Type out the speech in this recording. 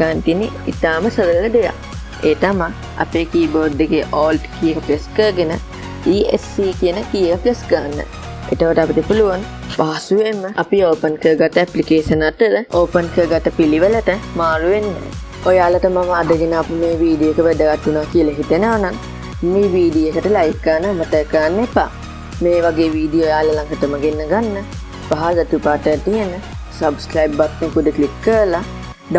ගන්න තියෙන්නේ ඉතාලම සරල දෙයක්. ඒ තමයි අපේ කීබෝඩ් එකේ Alt key එක press කරගෙන ESC කියන key එක press කරන්න. එතකොට අපිට පුළුවන් පහසුවෙන්ම අපි open කරගත් application අතර open කරගත පිළිවෙලට මාරු වෙන්න. ඔයාලට මම අදගෙන අපු මේ වීඩියෝ එක වැදගත් වුණා කියලා හිතනවා නම් මේ වීඩියෝ එකට like කරන්න අමතක කරන්න එපා. මේ වගේ වීඩියෝ ඔයාලා ළඟටම ගෙන්න ගන්න පහදතු පාටට තියෙන subscribe button එක උඩ click කරලා